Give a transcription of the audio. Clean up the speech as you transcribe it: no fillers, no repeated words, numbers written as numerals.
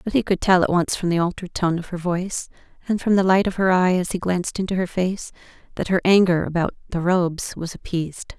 but he could tell at once from the altered tone of her voice, and from the light of her eye as he glanced into her face, that her anger about the robes was appeased.